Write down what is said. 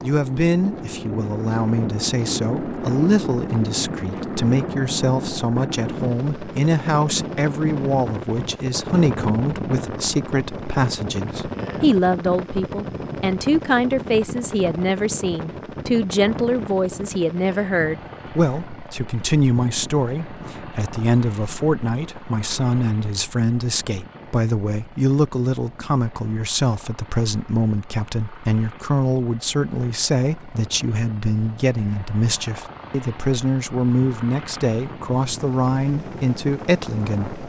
You have been, if you will allow me to say so, a little indiscreet to make yourself so much at home in a house every wall of which is honeycombed with secret passages." He loved old people, and 2 kinder faces he had never seen, 2 gentler voices he had never heard. Well, to continue my story, at the end of a fortnight my son and his friend escaped. By the way, you look a little comical yourself at the present moment, Captain, and your colonel would certainly say that you had been getting into mischief. The prisoners were moved next day across the Rhine into Ettlingen.